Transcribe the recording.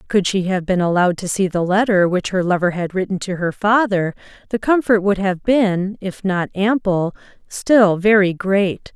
Could she have been allowed to see the letter which her lover had written to her father, the comfort would have been, if not ample, still very great.